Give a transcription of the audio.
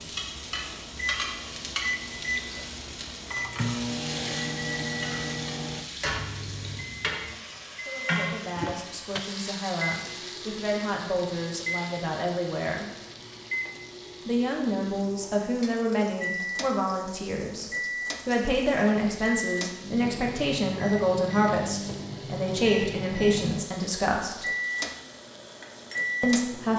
It looks like a vast, scorching Sahara, with red-hot boulders lying about everywhere. The young nobles, of whom there were many, were volunteers, who had paid their own expenses in expectation of a golden harvest, and they chafed in impatience and disgust.